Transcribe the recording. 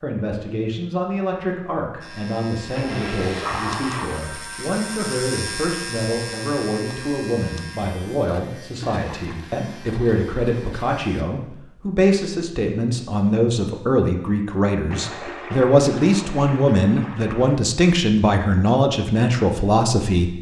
Her investigations on the electric arc and on the sand patrols of the seashore won for her the first medal ever awarded to a woman by the Royal Society. If we are to credit Boccaccio, who bases his statements on those of early Greek writers, there was at least one woman that won distinction by her knowledge of natural philosophy